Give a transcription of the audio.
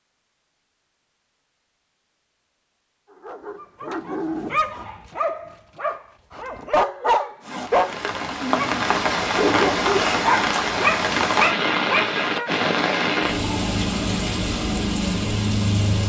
(no speech)